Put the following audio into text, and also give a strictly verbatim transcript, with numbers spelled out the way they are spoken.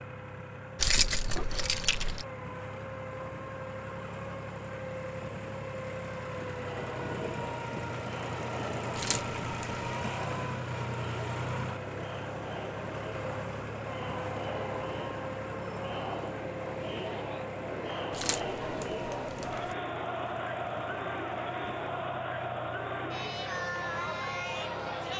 (no speech)